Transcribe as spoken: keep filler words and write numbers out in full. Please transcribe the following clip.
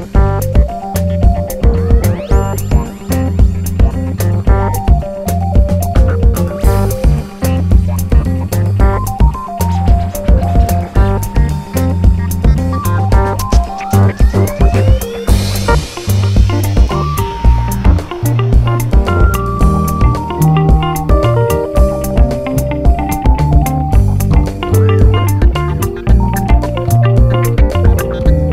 (no speech)